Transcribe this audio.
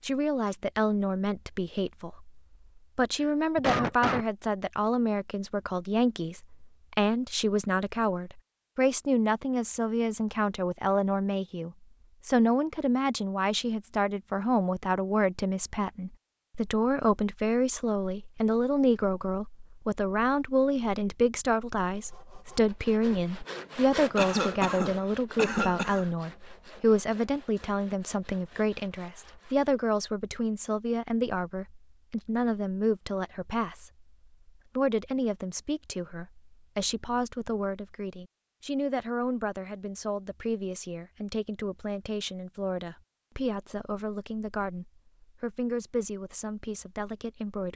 she realized that Eleanor meant to be hateful. But she remembered that her father had said that all Americans were called Yankees, and she was not a coward. Grace knew nothing of Sylvia's encounter with Eleanor Mayhew, so no one could imagine why she had started for home without a word to Miss Patten. The door opened very slowly, and a little Negro girl, with a round woolly head and big startled eyes, stood peering in. The other girls were gathered in a little group about Eleanor, who was evidently telling them something of great interest. The other girls were between Sylvia and the arbor, and none of them moved to let her pass. Nor did any of them speak to her, as she paused with a word of greeting. She knew that her own brother had been sold the previous year and taken to a plantation in Florida. Piazza overlooking the garden, her fingers busy with some piece of delicate embroidery.